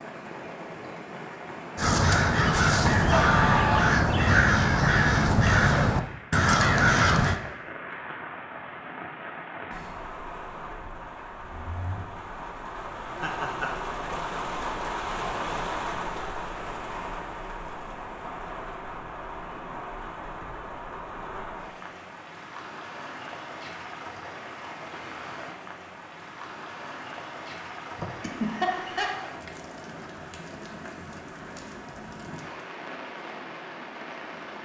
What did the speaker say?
(no speech)